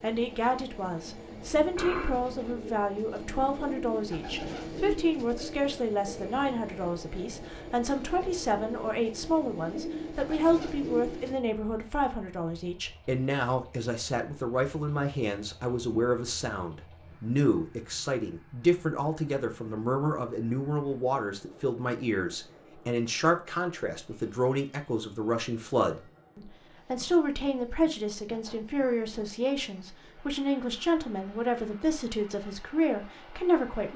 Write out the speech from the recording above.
And egad it was. 17 pearls of a value of $1,200 each, 15 worth scarcely less than $900 apiece, and some 27 or 8 smaller ones that we held to be worth in the neighborhood of $500 each. And now, as I sat with the rifle in my hands, I was aware of a sound. New, exciting, different altogether from the murmur of innumerable waters that filled my ears, and in sharp contrast with the droning echoes of the rushing flood. And still retain the prejudice against inferior associations, which an English gentleman, whatever the vicissitudes of his career, can never quite